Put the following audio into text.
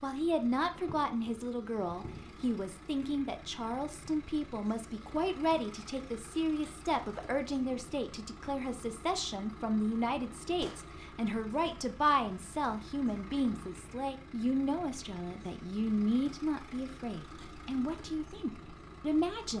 While he had not forgotten his little girl, he was thinking that Charleston people must be quite ready to take the serious step of urging their state to declare her secession from the United States and her right to buy and sell human beings as slaves. You know, Estrella, that you need not be afraid. And what do you think? Imagine